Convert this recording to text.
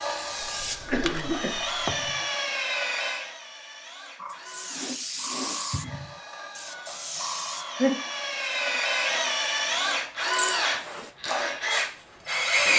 (no speech)